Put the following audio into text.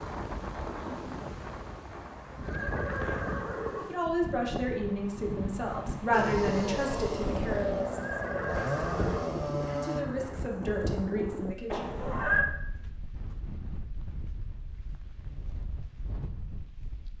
Should always brush their evening suit themselves, rather than entrust it to the care of assistants. And to the risks of dirt and grease in the kitchen.